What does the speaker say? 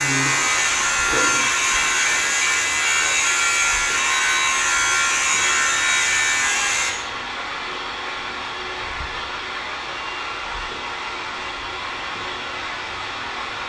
(no speech)